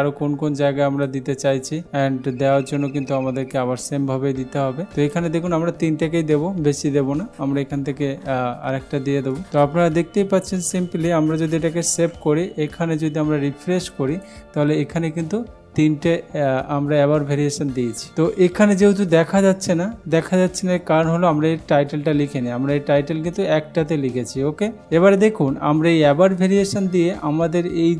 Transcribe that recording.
আরো কোন কোন জায়গায় আমরা দিতে চাইছি এন্ড দেওয়ার জন্য কিন্তু আমাদেরকে আবার সেম ভাবে দিতে হবে। তো এখানে দেখুন আমরা 3টাকেই দেব, বেশি দেব না, আমরা এখান থেকে আরেকটা দিয়ে দেব। তো আপনারা দেখতেই পাচ্ছেন সিম্পলি আমরা যদি এটাকে সেভ করি, এখানে যদি আমরা রিফ্রেশ করি তাহলে এখানে কিন্তু 3টে আমরা আবার ভেরিয়েশন দিয়েছি। তো এখানে যেহেতু দেখা যাচ্ছে না কারণ হলো আমরা এই টাইটেলটা লিখিনি, আমরা এই টাইটেল কিন্তু একটাতে লিখেছি। ওকে, এবারে দেখুন আমরা এই আবার ভেরিয়েশন দিয়ে আমাদের এই